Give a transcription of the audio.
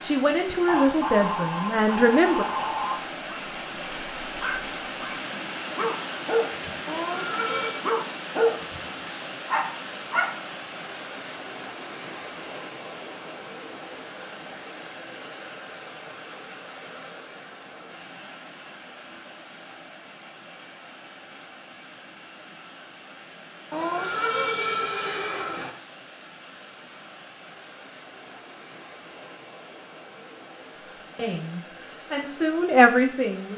She went into her little bedroom and remembered. And soon everything